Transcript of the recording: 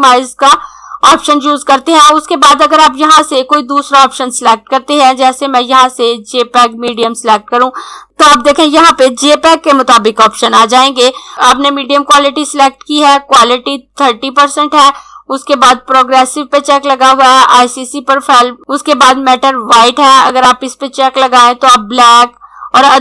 Customise का option use करते हैं। उसके बाद अगर आप यहाँ से कोई दूसरा ऑप्शन सिलेक्ट करते हैं, जैसे मैं यहाँ से JPEG मीडियम सिलेक्ट करूं, तो आप देखें यहाँ पे JPEG के मुताबिक ऑप्शन आ जाएंगे। आपने मीडियम क्वालिटी सिलेक्ट की है, क्वालिटी 30% है। उसके बाद प्रोग्रेसिव पे चेक लगा हुआ है, ICC प्रोफाइल। उसके बाद मैटर व्हाइट है, अगर आप इस पे चेक लगाएं तो आप ब्लैक और